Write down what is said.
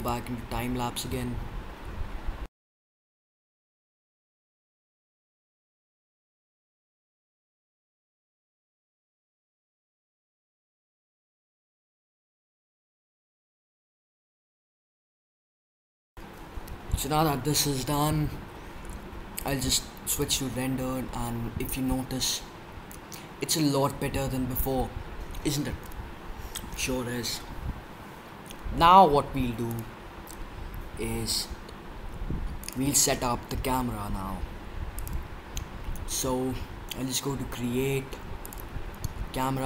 Back into time lapse again. So now that this is done, I'll just switch to rendered, and if you notice, it's a lot better than before, isn't it? Sure is. Now what we'll do is we'll set up the camera now. So I'll just go to create camera.